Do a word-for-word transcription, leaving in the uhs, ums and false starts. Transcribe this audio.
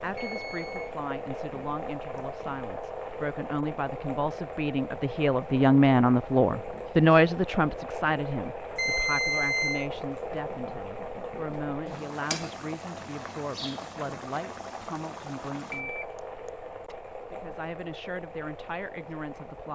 After this brief reply ensued a long interval of silence, broken only by the convulsive beating of the heel of the young man on the floor. The noise of the trumpets excited him. The popular acclamations deafened him. For a moment he allowed his reason to be absorbed in this flood of lights, tumult, and brilliant. Because I have been assured of their entire ignorance of the plot.